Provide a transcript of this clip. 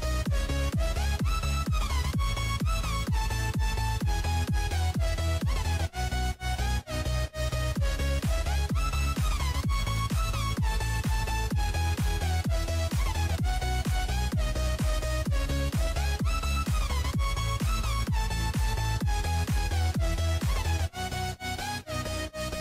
(no speech)